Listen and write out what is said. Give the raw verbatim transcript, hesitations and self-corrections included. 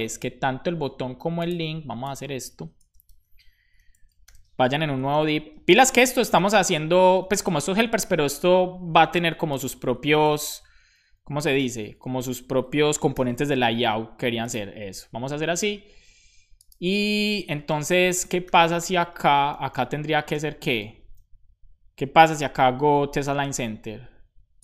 es que tanto el botón como el link, vamos a hacer esto, vayan en un nuevo div. Pilas que esto estamos haciendo, pues como estos helpers, pero esto va a tener como sus propios, ¿cómo se dice? Como sus propios componentes de layout, querían ser eso. Vamos a hacer así. Y entonces, ¿qué pasa si acá, acá tendría que ser qué? ¿Qué pasa si acá hago Teslaline Center?